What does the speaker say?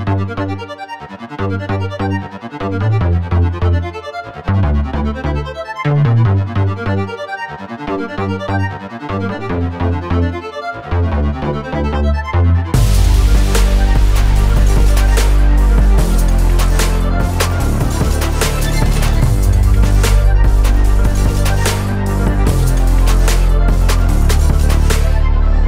(no speech)